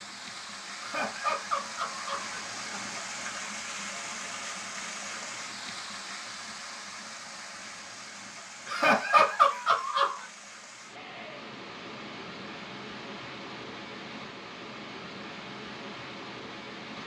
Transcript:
(no speech)